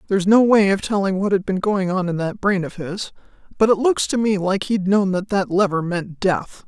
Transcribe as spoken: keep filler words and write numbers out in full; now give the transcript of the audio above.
There's no way of telling what had been going on in that brain of his, but it looks to me like he'd known that that lever meant death.